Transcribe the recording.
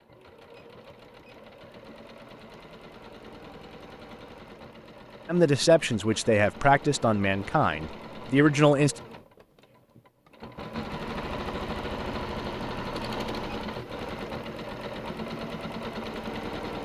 and the deceptions which they have practiced on mankind, the original